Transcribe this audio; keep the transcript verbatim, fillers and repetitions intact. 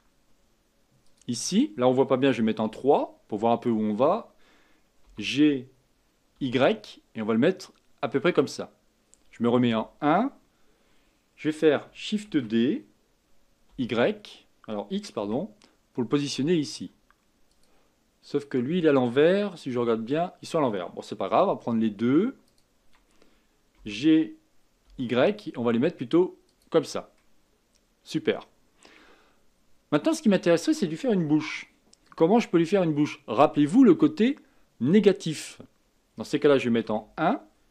Ici, là on voit pas bien, je vais mettre un trois pour voir un peu où on va. G, Y, et on va le mettre à peu près comme ça. Je me remets en un. Je vais faire Shift D, Y, alors X, pardon, pour le positionner ici. Sauf que lui, il est à l'envers. Si je regarde bien, ils sont à l'envers. Bon, c'est pas grave, on va prendre les deux. G, Y, on va les mettre plutôt comme ça. Super. Maintenant, ce qui m'intéresserait, c'est de lui faire une bouche. Comment je peux lui faire une bouche? Rappelez-vous le côté négatif. Dans ces cas-là, je vais mettre en un.